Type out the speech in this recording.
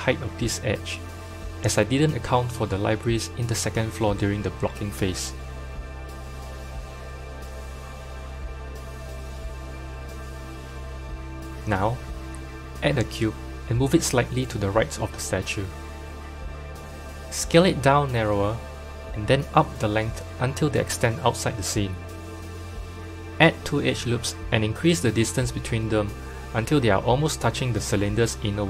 height of this edge, as I didn't account for the libraries in the second floor during the blocking phase. Now, add a cube and move it slightly to the right of the statue. Scale it down narrower and then up the length until they extend outside the scene. Add 2 edge loops and increase the distance between them until they are almost touching the cylinder's inner